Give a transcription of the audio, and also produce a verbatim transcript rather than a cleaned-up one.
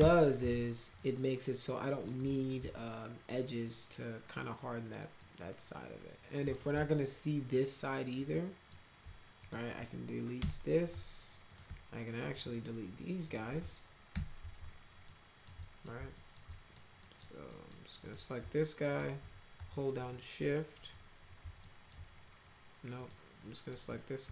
does is it makes it so I don't need um, edges to kind of harden that that side of it. And if we're not going to see this side either, right, I can delete this. I can actually delete these guys. All right, so I'm just going to select this guy, hold down shift. Nope, I'm just going to select this